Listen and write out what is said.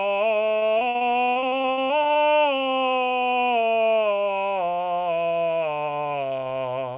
(no speech)